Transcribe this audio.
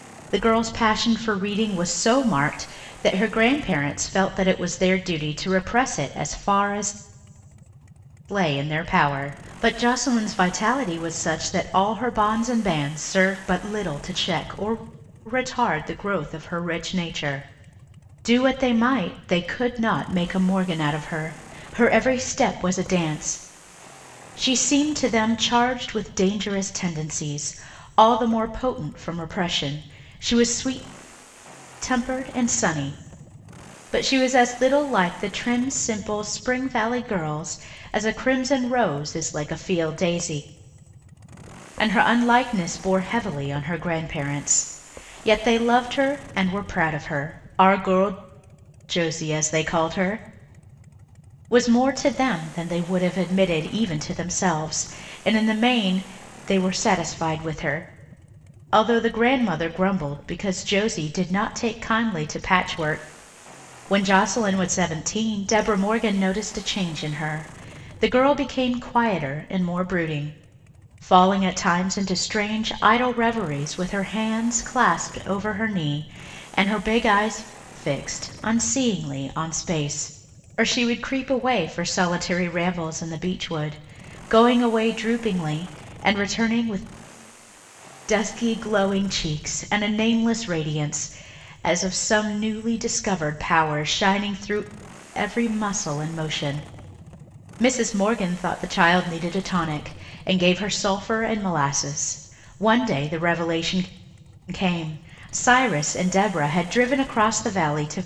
The girl's passion for reading was so marked that her grandparents felt that it was their duty to repress it as far as lay in their power. But Jocelyn's vitality was such that all her bonds and bands served but little to check or retard the growth of her rich nature. Do what they might, they could not make a Morgan out of her. Her every step was a dance. She seemed to them charged with dangerous tendencies, all the more potent from repression. She was sweet-tempered and sunny, but she was as little like the trim, simple Spring Valley girls as a crimson rose is like a field daisy, and her unlikeness bore heavily on her grandparents. Yet they loved her and were proud of her. Our girl, Josie as they called her, was more to them than they would have admitted even to themselves, and in the main they were satisfied with her. Although the grandmother grumbled because Josie did not take kindly to patchwork. When Jocelyn was 17, Deborah Morgan noticed a change in her. The girl became quieter and more brooding, falling at times into strange, idle reveries with her hands clasped over her knee and her big eyes fixed unseeingly on space. Or she would creep away for solitary rambles in the beechwood, going away droopingly and returning with dusky glowing cheeks and a nameless radiance, as of some newly discovered power shining through every muscle and motion. Mrs. Morgan thought the child needed a tonic, and gave her sulphur and molasses. One day the revelation came. Cyrus and Deborah had driven across the valley to